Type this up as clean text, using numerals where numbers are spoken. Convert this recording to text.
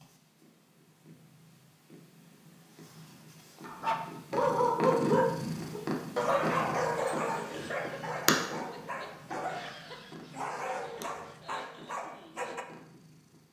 (no speech)